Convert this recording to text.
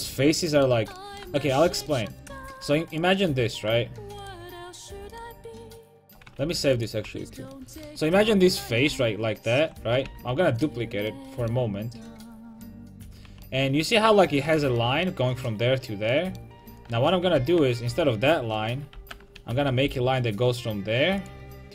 faces are like... Okay, I'll explain. So imagine this, right? Let me save this actually too. So imagine this face, right, like that, right? I'm gonna duplicate it for a moment. And you see how like it has a line going from there to there? Now what I'm gonna do is, instead of that line, I'm gonna make a line that goes from there